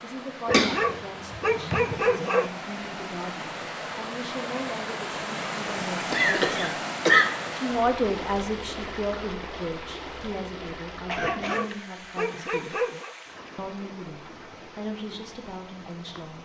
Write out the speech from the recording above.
This is the podcast that stretches the imagination beyond the garden, and Nisha no longer receives even words out. She halted as if she peered in the fridge. He hesitated, as if he knew he had caught a steal. Nor maybe not. I know she's just about an inch long.